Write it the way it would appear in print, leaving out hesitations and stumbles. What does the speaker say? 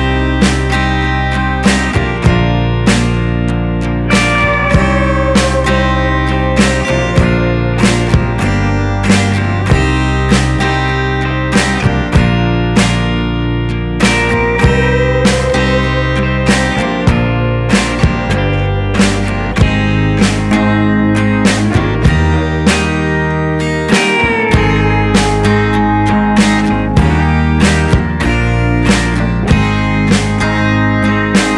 (no speech)